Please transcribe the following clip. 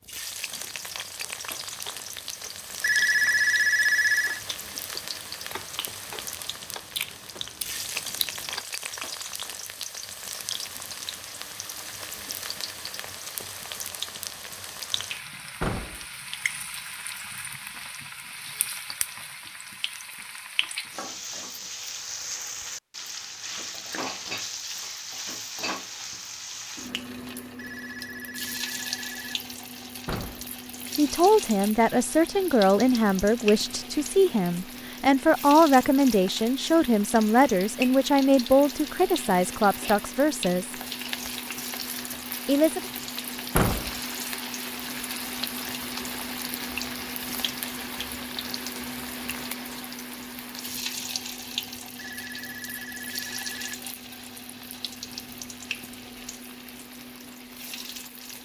He told him that a certain girl in Hamburg wished to see him, and for all recommendation showed him some letters in which I made bold to criticize Klopstock's verses. Elizabeth